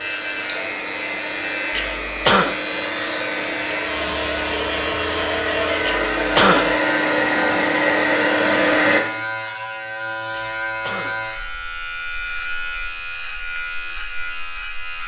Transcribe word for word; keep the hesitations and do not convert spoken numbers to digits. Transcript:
(no speech)